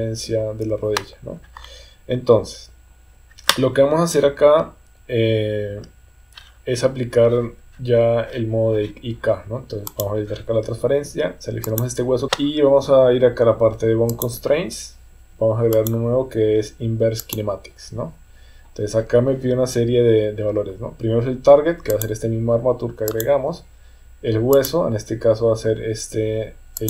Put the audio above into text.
de la rodilla, ¿no? Entonces, lo que vamos a hacer acá es aplicar ya el modo de IK, ¿no? Entonces vamos a editar acá la transparencia, seleccionamos este hueso y vamos a ir acá a la parte de Bone Constraints. Vamos a agregar uno nuevo que es Inverse Kinematics, ¿no? Entonces acá me pide una serie de valores, ¿no? Primero es el target, que va a ser este mismo armature que agregamos. El hueso, en este caso va a ser el